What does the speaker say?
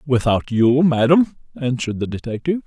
"Without you, madam," answered the detective.